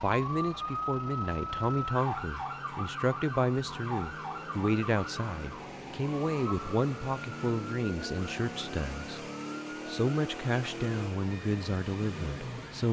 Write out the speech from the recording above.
5 minutes before midnight, Tommy Tonker, instructed by Mr. Ruth, who waited outside, came away with 1 pocket full of rings and shirt studs. So much cash down when the goods are delivered.